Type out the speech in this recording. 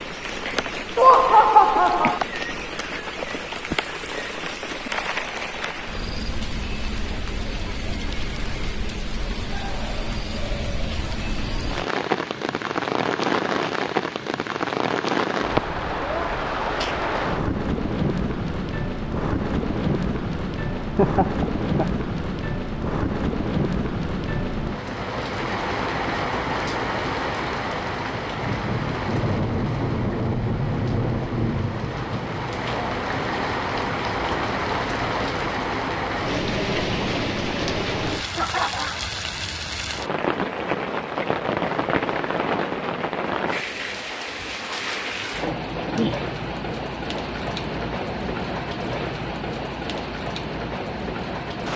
(no speech)